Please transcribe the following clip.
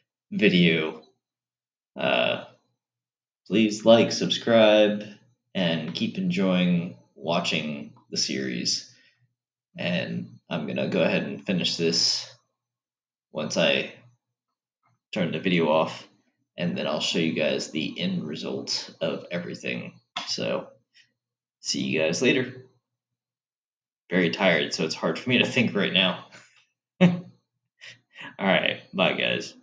video. Please like, subscribe, and keep enjoying watching the series. And I'm gonna go ahead and finish this once I turn the video off, and then I'll show you guys the end result of everything. So see you guys later. Very tired, so it's hard for me to think right now. All right, bye guys.